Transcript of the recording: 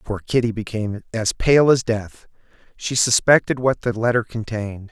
Poor Kitty became as pale as death. She suspected what the letter contained.